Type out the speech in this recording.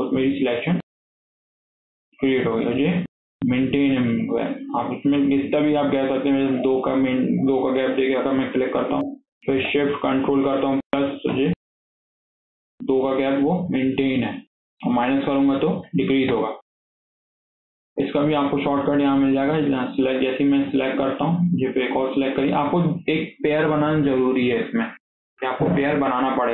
मेरी selection create हो गया। ये मेंटेन आप इसमें कितना भी आप गैप करते हैं, 2 का गैप देके अगर मैं क्लिक करता हूँ फिर शिफ्ट कंट्रोल करता हूँ प्लस, तो ये 2 का गैप वो मेंटेन है, और माइनस करूँगा तो डिक्रीज होगा। इसका भी आपको शॉर्टकट यहाँ मिल जाएगा। सिलेक्ट जैसे मैं सिलेक्ट करता हूँ, ये पे एक और सिलेक्ट करिए। आपको एक पेयर बनाना जरूरी है, इसमें कि आपको पेयर बनाना पड़ेगा।